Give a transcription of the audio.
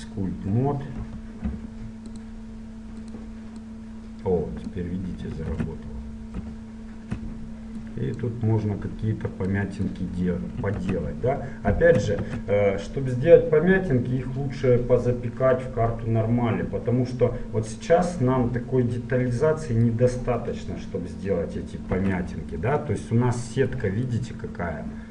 Скульпт мод. О, теперь видите, заработало. И тут можно какие-то помятинки поделать, да? Опять же, чтобы сделать помятинки, их лучше позапекать в карту нормали, потому что вот сейчас нам такой детализации недостаточно, чтобы сделать эти помятинки, да? То есть у нас сетка, видите, какая?